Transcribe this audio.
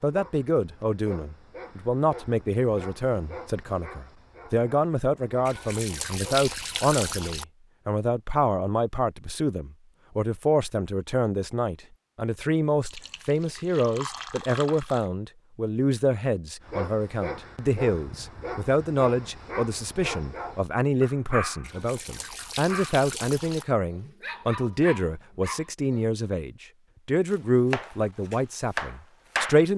"Though that be good, O Duman, it will not make the heroes return," said Connachar. "They are gone without regard for me, and without honour to me, and without power on my part to pursue them, or to force them to return this night. And the 3 most famous heroes that ever were found will lose their heads on her account, the hills, without the knowledge or the suspicion of any living person about them, and without anything occurring until Deirdre was 16 years of age. Deirdre grew like the white sapling, straight in